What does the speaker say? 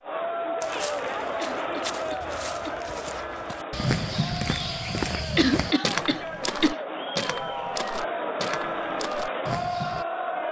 (no speech)